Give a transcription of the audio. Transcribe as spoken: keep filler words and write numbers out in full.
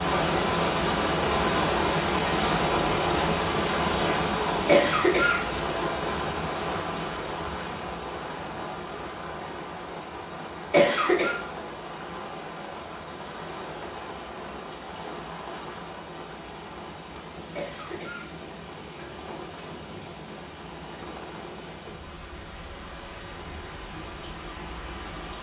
(no speech)